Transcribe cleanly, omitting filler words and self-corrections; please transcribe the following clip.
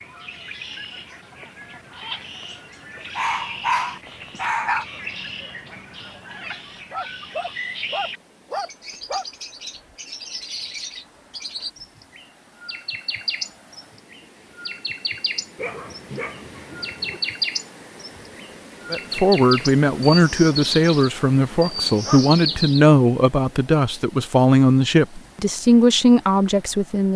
Forward, we met one or two of the sailors from the forecastle who wanted to know about the dust that was falling on the ship. Distinguishing objects within